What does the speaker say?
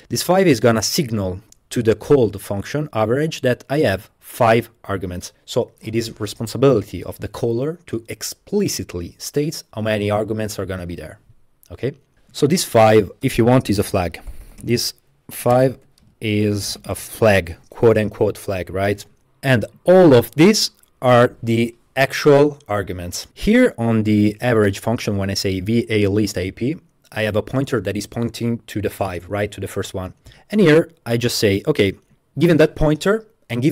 This 5 is going to signal to the called function average that I have 5 arguments. So it is responsibility of the caller to explicitly state how many arguments are going to be there. Okay. So this 5, if you want, is a flag. This 5 is a flag, quote unquote flag, right? And all of these are the actual arguments. Here on the average function, when I say VA list AP, I have a pointer that is pointing to the 5, right, to the first one. And here I just say, okay, given that pointer and given